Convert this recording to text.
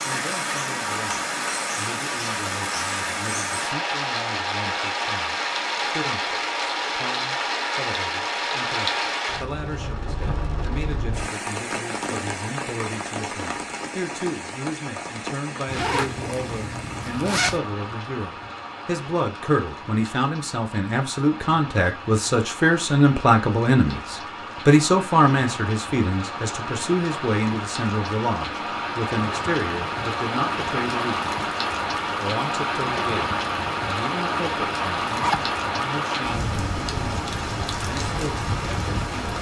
The latter shook his head and made a gesture that indicated his inability to reply. Here, too, he was met and turned by a gaze older and more subtle of the girl. His blood curdled when he found himself in absolute contact with such fierce and implacable enemies. But he so far mastered his feelings as to pursue his way into the center of the lodge, with an exterior that did not betray the weakness. Or on tiptoe the gate, and even the culprit